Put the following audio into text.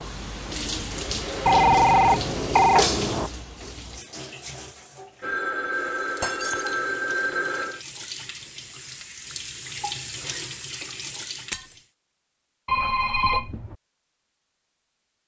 (no speech)